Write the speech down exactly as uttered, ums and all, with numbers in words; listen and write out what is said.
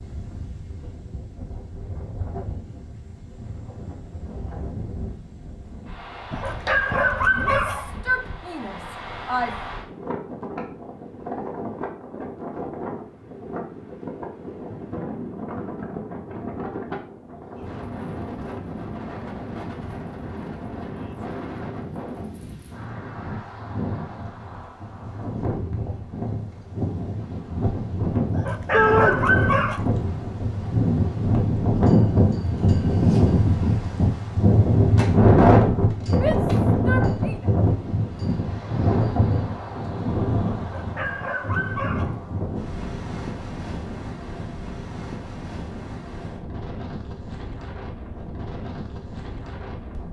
Mister Penis, I...